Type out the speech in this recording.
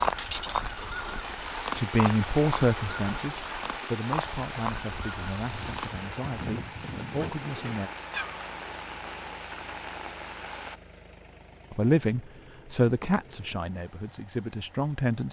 to being in poor circumstances, for the most part manifested in an aspect of anxiety and awkwardness in their living, so the cats of shy neighbourhoods exhibit a strong tendency